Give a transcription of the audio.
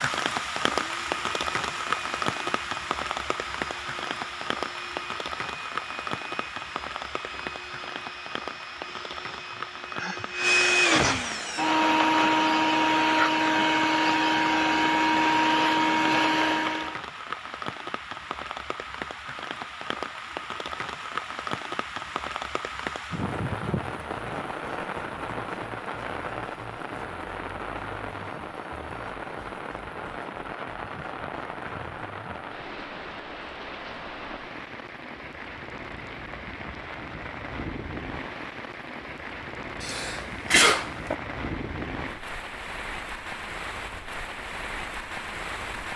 (no speech)